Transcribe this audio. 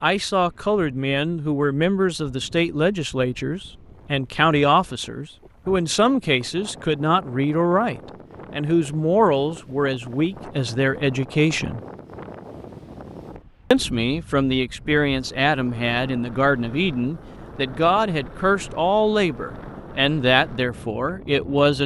I saw colored men who were members of the state legislatures and county officers who in some cases could not read or write, and whose morals were as weak as their education. It convinced me from the experience Adam had in the Garden of Eden that God had cursed all labor, and that, therefore, it was